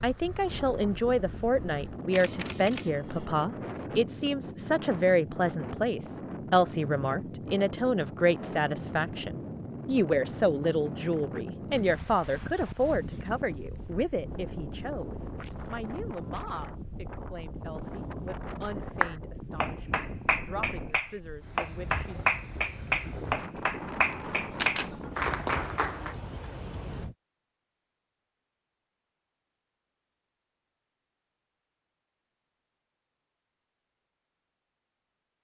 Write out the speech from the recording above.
I think I shall enjoy the fortnight we are to spend here, Papa. It seems such a very pleasant place," Elsie remarked in a tone of great satisfaction. "You wear so little jewelry, and your father could afford to cover you with it if he chose." "My new mamma!" exclaimed Elsie with unfeigned astonishment, dropping the scissors with which she